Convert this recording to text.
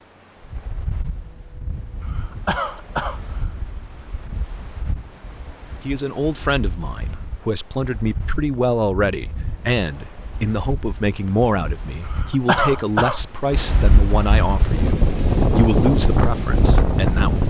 He is an old friend of mine who has plundered me pretty well already, and, in the hope of making more out of me, he will take a less price than the one I offer you. You will lose the preference, and that will